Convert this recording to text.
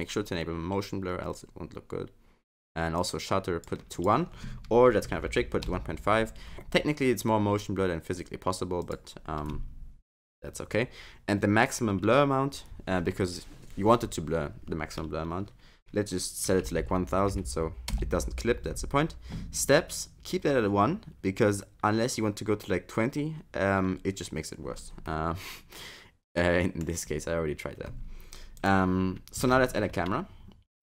make sure to enable motion blur, else it won't look good. And also shutter, put it to 1, or that's kind of a trick, put it to 1.5. Technically it's more motion blur than physically possible, but that's okay. And the maximum blur amount, because you want it to blur, the maximum blur amount, let's just set it to like 1000 so it doesn't clip, that's the point. Steps, keep that at 1, because unless you want to go to like 20, it just makes it worse. In this case, I already tried that. So now let's add a camera.